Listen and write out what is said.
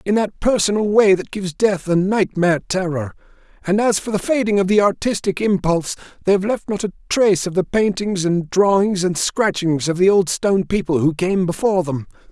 in that personal way that gives death a nightmare terror. And as for the fading of the artistic impulse, they have left not a trace of the paintings and drawings and scratchings of the old stone people who came before them.